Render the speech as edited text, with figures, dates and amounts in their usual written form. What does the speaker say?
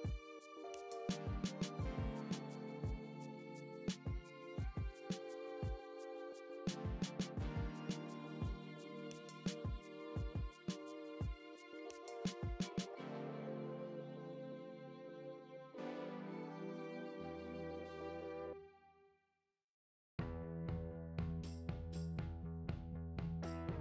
(no speech)